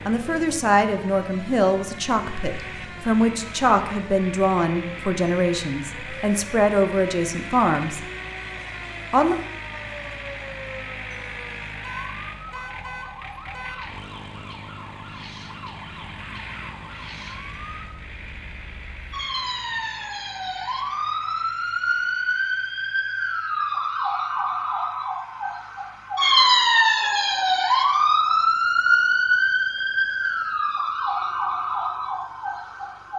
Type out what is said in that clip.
On the further side of Norcombe Hill was a chalk pit, from which chalk had been drawn for generations and spread over adjacent farms.